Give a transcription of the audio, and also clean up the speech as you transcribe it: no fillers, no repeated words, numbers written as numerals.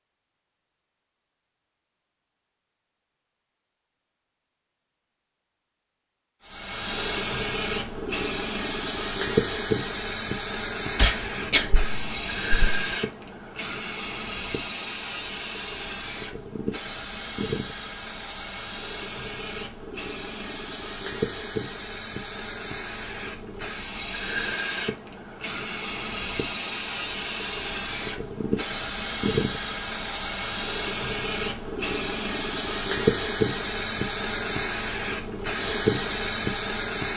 (no speech)